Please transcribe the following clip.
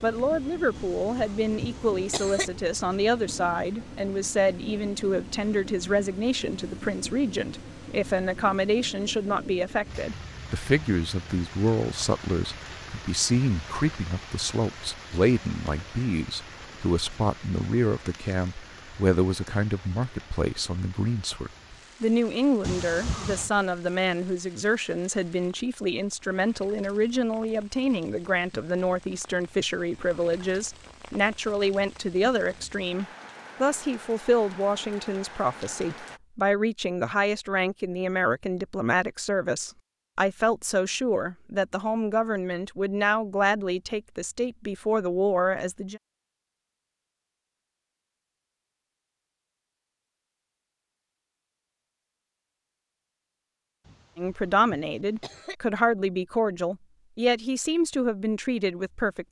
But Lord Liverpool had been equally solicitous on the other side, and was said even to have tendered his resignation to the Prince Regent, if an accommodation should not be effected. The figures of these rural sutlers could be seen creeping up the slopes, laden like bees, to a spot in the rear of the camp where there was a kind of marketplace on the greensward. The New Englander, the son of the man whose exertions had been chiefly instrumental in originally obtaining the grant of the northeastern fishery privileges, naturally went to the other extreme. Thus he fulfilled Washington's prophecy by reaching the highest rank in the American diplomatic service. I felt so sure that the home government would now gladly take the state before the war as the predominated, could hardly be cordial, yet he seems to have been treated with perfect